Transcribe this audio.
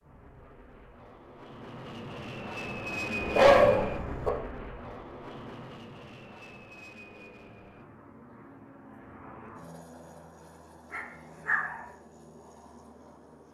(no speech)